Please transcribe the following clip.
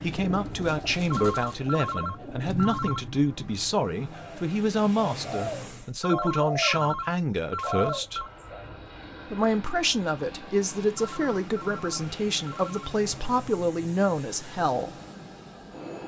He came up to our chamber about 11, and had nothing to do to be sorry, for he was our master, and so put on sharp anger at first. But my impression of it is that it's a fairly good representation of the place popularly known as Hell.